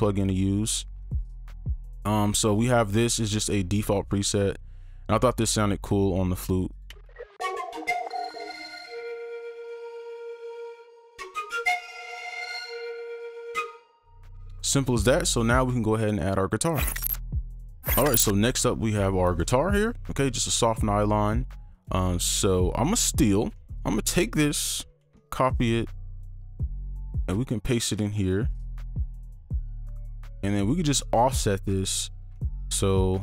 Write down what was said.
plugin to use. So we have this is just a default preset, and I thought this sounded cool on the flute. Simple as that. So now we can go ahead and add our guitar. All right, so next up we have our guitar here. Okay, just a soft nylon. So I'm gonna take this, copy it, and we can paste it in here, and then we can just offset this. So